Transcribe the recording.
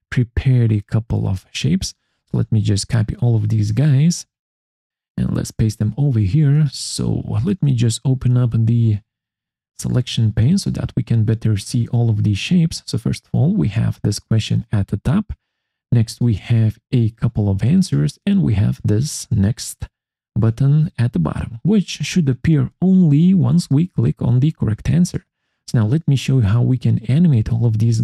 prepared a couple of shapes. So let me just copy all of these guys and let's paste them over here. So let me just open up the selection pane so that we can better see all of these shapes. So first of all, we have this question at the top. Next, we have a couple of answers, and we have this next button at the bottom, which should appear only once we click on the correct answer. So now let me show you how we can animate all of these